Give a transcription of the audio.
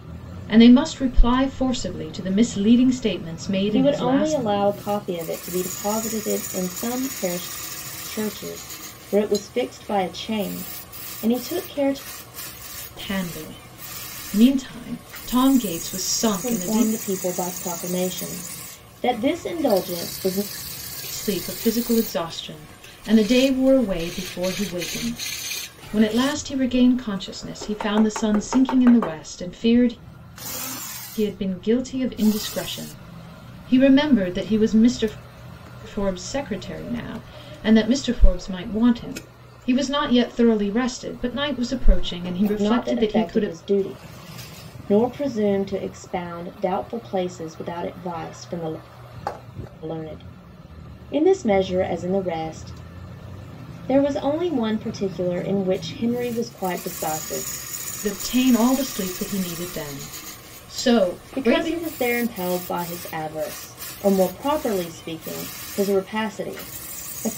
And they must reply forcibly to the misleading statements made in his last... He would only allow a copy of it to be deposited in some parish churches, where it was fixed by a chain, and he took care to handle it. Meantime, Tom Gates was sunk in the inform the people by proclamation that this indulgence was a sleep of physical exhaustion, and the day wore away before he wakened. When at last he regained consciousness, he found the sun sinking in the west, and feared he had been guilty of indiscretion. He remembered that he was Mr. Forbes' secretary now, and that Mr. Forbes might want him. He was not yet thoroughly rested, but night was approaching, and he reflected that he could have duty, nor presumed to expound doubtful places without advice from the learned. In this measure, as in the rest, there was only one particular in which Henry was quite decisive: to obtain all the sleep that he needed then. So, because he was there impelled by his avarice, or more properly speaking, his rapacity,